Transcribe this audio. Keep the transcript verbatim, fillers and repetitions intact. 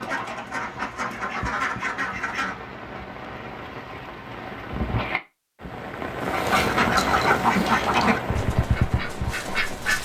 (no speech)